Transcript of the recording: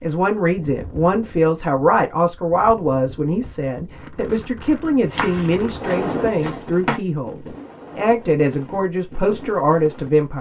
As one reads it, one feels how right Oscar Wilde was when he said that Mr. Kipling had seen many strange things through keyholes, acted as a gorgeous poster artist of empire.